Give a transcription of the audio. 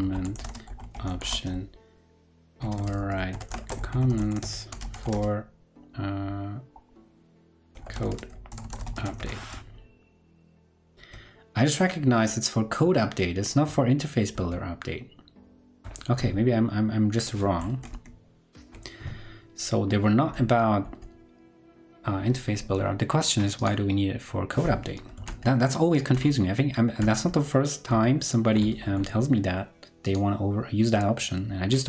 comment option. Override comments for code update. I just recognize it's for code update. It's not for interface builder update. Okay, maybe I'm just wrong. So they were not about interface builder. The question is, why do we need it for code update? That's always confusing me. I think and that's not the first time somebody tells me that they want to use that option, and I just